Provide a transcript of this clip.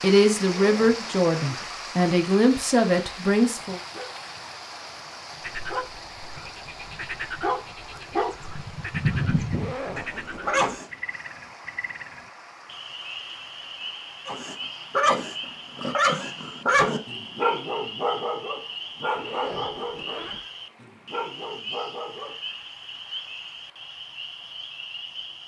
It is the River Jordan, and a glimpse of it brings forth.